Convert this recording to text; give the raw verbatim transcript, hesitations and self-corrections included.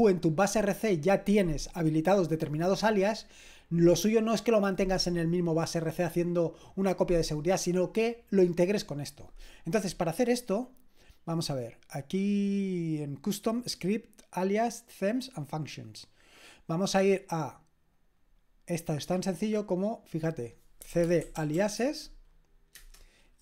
en tu base R C ya tienes habilitados determinados alias, lo suyo no es que lo mantengas en el mismo base R C haciendo una copia de seguridad, sino que lo integres con esto. Entonces, para hacer esto, vamos a ver, aquí en Custom, Script, Alias, Themes and Functions. Vamos a ir a, esta es tan sencillo como, fíjate, cd aliases